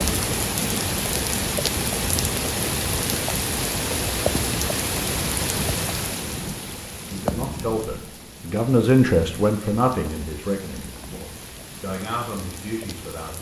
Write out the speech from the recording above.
You cannot help it. The governor's interest went for nothing in his reckoning. Going out on his duties without